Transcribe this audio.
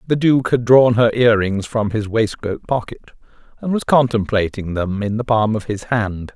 The Duke had drawn her earrings from his waistcoat pocket, and was contemplating them in the palm of his hand.